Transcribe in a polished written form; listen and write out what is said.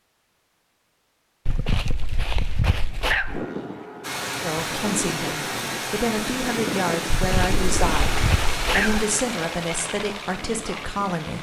Kensington, within a few hundred yards where I reside, and in the center of an aesthetic artistic colony.